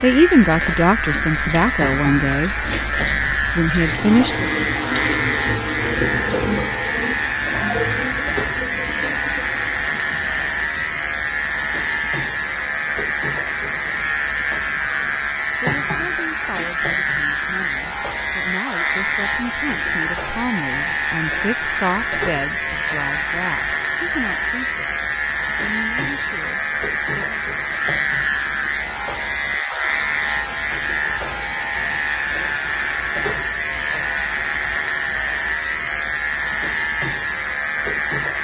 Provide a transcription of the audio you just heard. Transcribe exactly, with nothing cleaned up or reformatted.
They even got the doctor some tobacco one day. When he had finished, they were still being followed by the king's men. At night they slept in tents made of palm leaves on thick, soft beds of dried grass. You cannot sleep there, and you may be sure